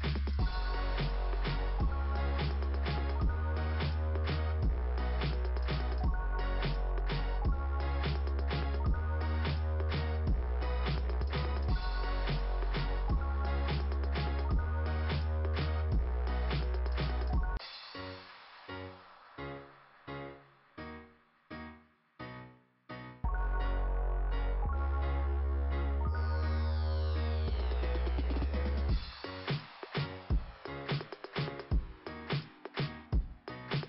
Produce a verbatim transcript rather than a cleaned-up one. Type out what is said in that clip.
(no speech)